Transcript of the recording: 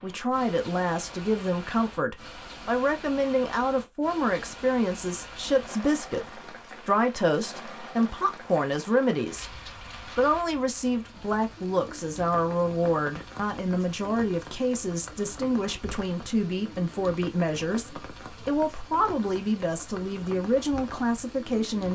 We tried at last to give them comfort by recommending out of former experiences ship's biscuit, dry toast, and popcorn as remedies, but only received black looks as our reward. Not in the majority of cases distinguish between 2-beat and 4-beat measures. It will probably be best to leave the original classification in